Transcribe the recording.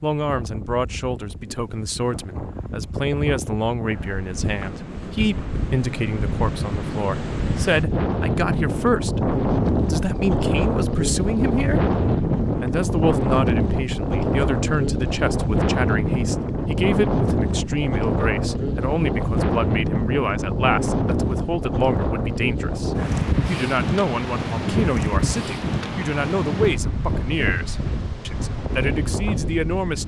Long arms and broad shoulders betoken the swordsman, as plainly as the long rapier in his hand. He, indicating the corpse on the floor, said, "I got here first. Does that mean Cain was pursuing him here?" And as the wolf nodded impatiently, the other turned to the chest with chattering haste. He gave it with an extreme ill grace, and only because blood made him realize at last that to withhold it longer would be dangerous. "You do not know on what volcano you are sitting. You do not know the ways of buccaneers. That it exceeds the enormous